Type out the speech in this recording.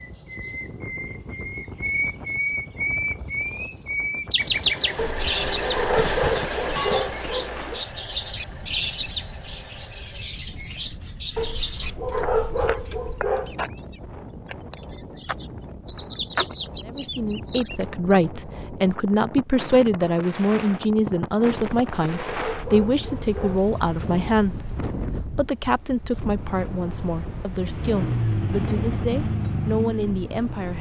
Never seen an ape that could write, and could not be persuaded that I was more ingenious than others of my kind, they wished to take the roll out of my hand. But the captain took my part once more, of their skill; but to this day no one in the empire